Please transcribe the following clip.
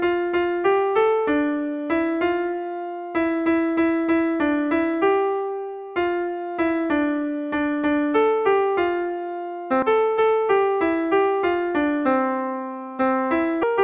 (no speech)